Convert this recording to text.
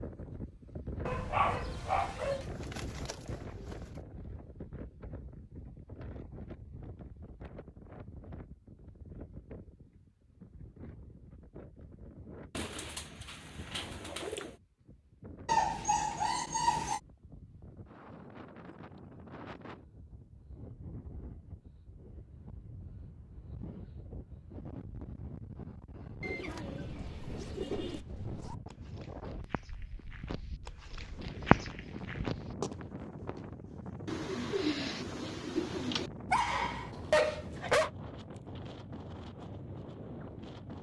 (no speech)